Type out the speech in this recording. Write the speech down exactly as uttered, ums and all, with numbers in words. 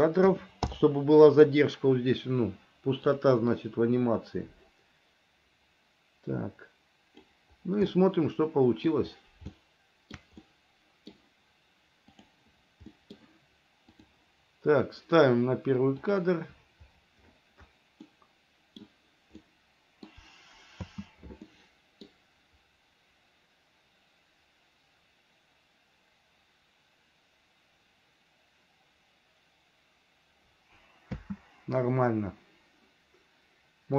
кадров, чтобы была задержка вот здесь, ну, пустота, значит, в анимации. Так. Ну и смотрим, что получилось. Так, ставим на первый кадр. Нормально.